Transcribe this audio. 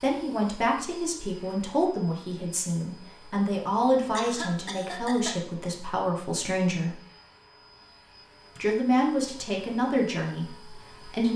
Then he went back to his people and told them what he had seen, and they all advised him to make fellowship with this powerful stranger. The man was to take another journey, and